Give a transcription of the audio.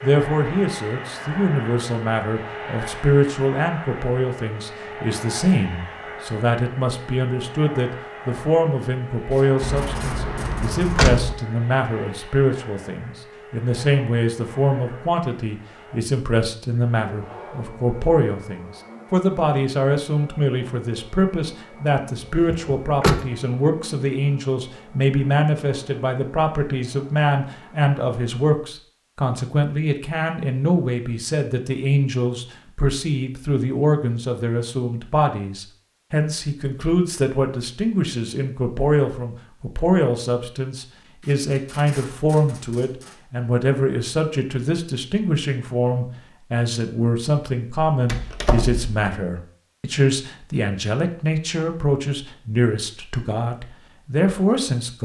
Therefore, he asserts the universal matter of spiritual and corporeal things is the same, so that it must be understood that the form of incorporeal substance is impressed in the matter of spiritual things, in the same way as the form of quantity is impressed in the matter of corporeal things. For the bodies are assumed merely for this purpose, that the spiritual properties and works of the angels may be manifested by the properties of man and of his works. Consequently, it can in no way be said that the angels perceive through the organs of their assumed bodies. Hence he concludes that what distinguishes incorporeal from corporeal substance is a kind of form to it, and whatever is subject to this distinguishing form, as it were something common, is its matter. The angelic nature approaches nearest to God. Therefore, since